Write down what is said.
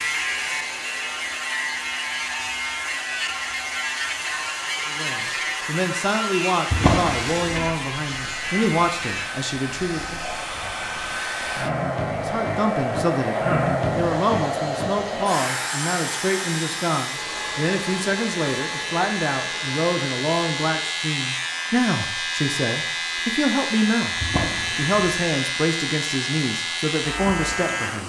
And then silently watched the car rolling along behind her. Then he watched her as she retreated. His heart thumping, so did it. There were moments when the smoke paused and mounted straight into the sky. Then, a few seconds later, it flattened out and rose in a long black stream. "Now," she said, "if you'll help me mount." He held his hands braced against his knees so that they formed a step for him.